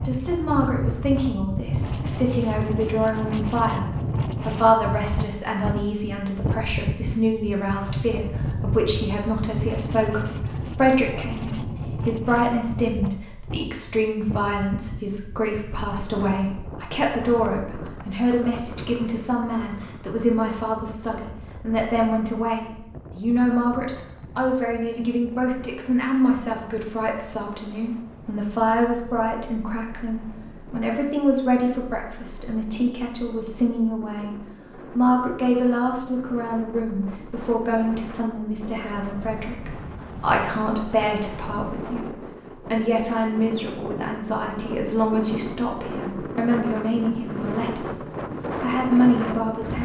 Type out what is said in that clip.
Just as Margaret was thinking all this, sitting over the drawing room fire, her father restless and uneasy under the pressure of this newly aroused fear of which he had not as yet spoken, Frederick came in. His brightness dimmed, the extreme violence of his grief passed away. I kept the door open and heard a message given to some man that was in my father's study, and that then went away. You know, Margaret, I was very nearly giving both Dixon and myself a good fright this afternoon. When the fire was bright and crackling, when everything was ready for breakfast and the tea kettle was singing away, Margaret gave a last look around the room before going to summon Mr. Hale and Frederick. I can't bear to part with you, and yet I am miserable with anxiety as long as you stop here. Remember your naming him in your letters. I have money in Barbara's house.